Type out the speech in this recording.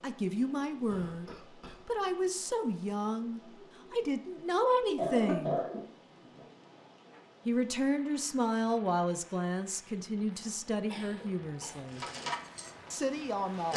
I give you my word. But I was so young. I didn't know anything. He returned her smile while his glance continued to study her humorously. City or not?